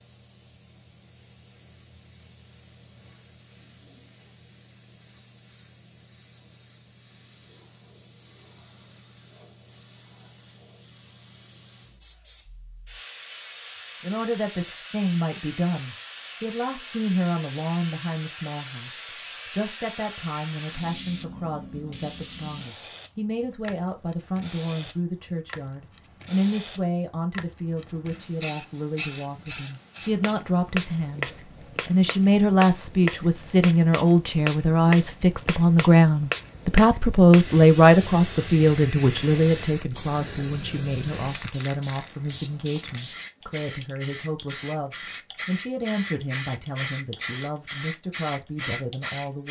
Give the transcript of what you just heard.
In order that this thing might be done, he had last seen her on the lawn behind the small house, just at that time when her passion for Crosbie was at the strongest. He made his way out by the front door and through the churchyard, and in this way on to the field through which he had asked Lily to walk with him. He had not dropped his hand, and as she made her last speech was sitting in her old chair with her eyes fixed upon the ground. The path proposed lay right across the field into which Lily had taken Crosbie when she made her offer to let him off from his engagement, declare to her his hopeless love, when she had answered him by telling him that she loved Mr. Crosbie better than all the world.